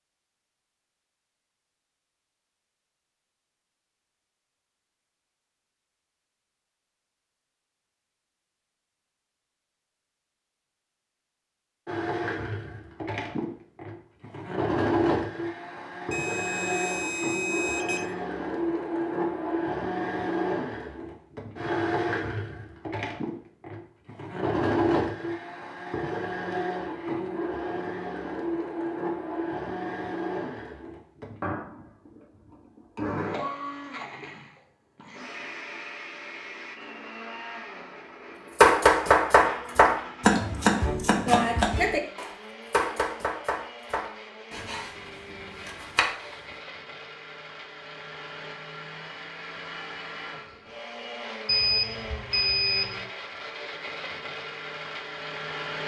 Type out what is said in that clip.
(no speech)